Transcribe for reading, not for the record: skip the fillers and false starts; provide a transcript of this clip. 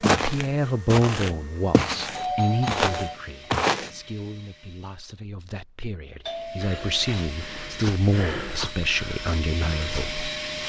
Pierre Bourbon was, in his poetry, skilled in the philosophy of that period is, I presume, still more especially undeniable.